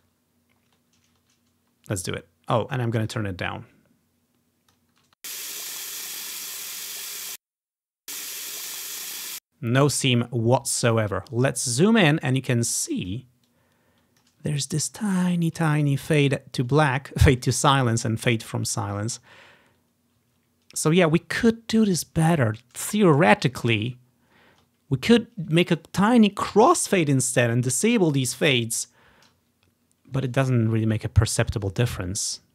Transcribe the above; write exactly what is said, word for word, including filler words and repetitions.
Let's do it. Oh, and I'm going to turn it down. No seam whatsoever. Let's zoom in and you can see there's this tiny, tiny fade to black, fade to silence, and fade from silence. So yeah, we could do this better. Theoretically, we could make a tiny crossfade instead and disable these fades, but it doesn't really make a perceptible difference.